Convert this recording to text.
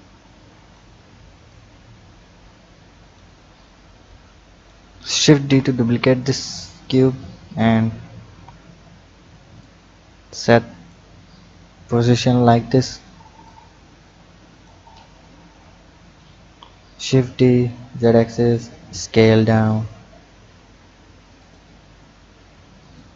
Shift D to duplicate this cube and set position like this. Shift D, Z-axis, scale down.